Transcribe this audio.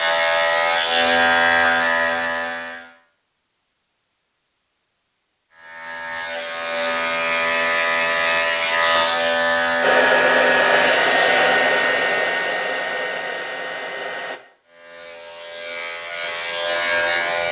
(no speech)